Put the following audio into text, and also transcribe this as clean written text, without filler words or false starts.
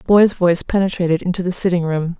Boy's voice penetrated into the sitting room.